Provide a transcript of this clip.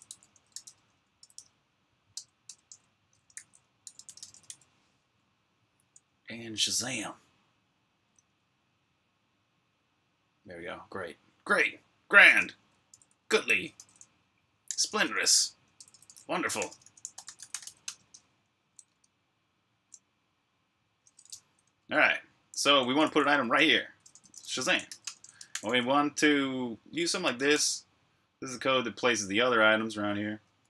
And Shazam. There we go. Great. Great. Grand. Goodly. Splendorous. Wonderful. Alright. So we want to put an item right here. Shazam. When we want to use something like this, this is the code that places the other items around here.